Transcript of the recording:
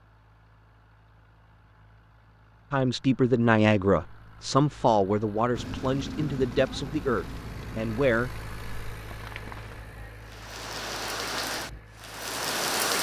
Times deeper than Niagara, some fall where the waters plunged into the depths of the earth, and where